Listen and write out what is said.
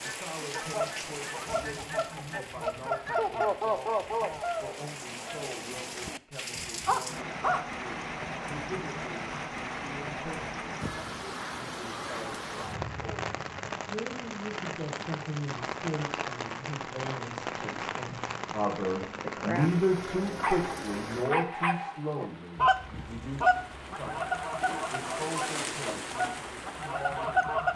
Neither too quickly nor too slowly. You do stop.